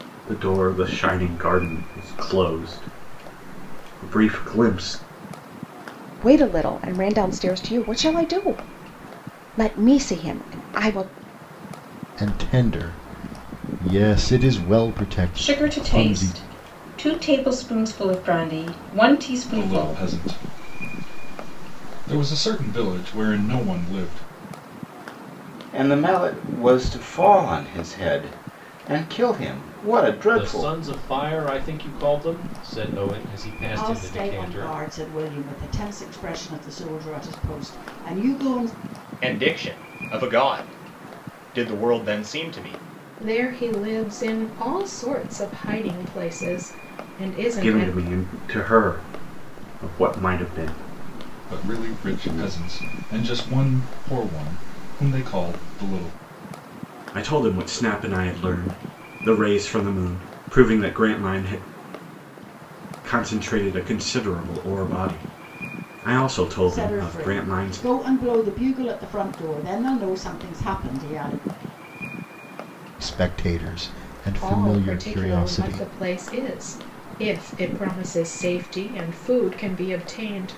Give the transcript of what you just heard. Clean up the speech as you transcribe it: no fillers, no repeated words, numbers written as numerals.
The door of the shining garden was closed. A brief glimpse. Wait a little, and ran downstairs to you. What shall I do? Let me see him, and I will... And tender. Yes, it is well protected. Sugar to taste. 2 tablespoonsful of brandy, 1 teaspoonful... O little peasant. There was a certain village wherein no one lived. And the mallet was to fall on his head and kill him. What a dreadful... The Sons of Fire, I think you called them, said Owen as he passed him the decanter. I'll stay on guard, said William, with the tense expression of the soldier at his post. And you go and... diction of a god. Did the world then seem to me? There he lives in all sorts of hiding places, and isn't giving to her of what might have been. But really rich peasants, and just one poor one, whom they called the Little. I told him what Snap and I had learned, the rays from the moon, proving that Grantline had concentrated a considerable ore body. I also told him of Grantline's... Go and blow the bugle at the front door, then they'll know something's happened, he added. Spectators and familiar curiosity. What the place is, if it promises safety and food can be obtained